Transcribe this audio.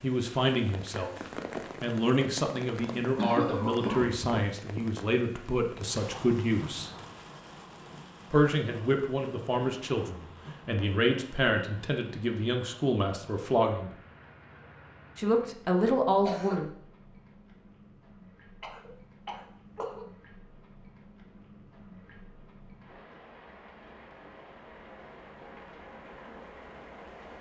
He was finding himself and learning something of the inner art of military science that he was later to put to such good use. Pershing had whipped one of the farmer's children, and the enraged parent intended to give the young schoolmaster a flogging. She looked a little old woman.